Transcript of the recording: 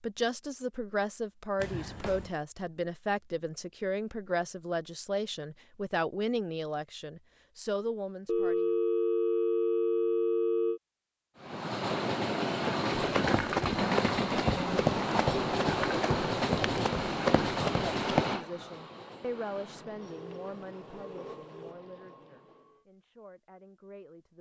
But just as the Progressive Party's protest had been effective in securing progressive legislation without winning the election, so the Woman's Party... They relish spending more money publishing more literature, in short, adding greatly to the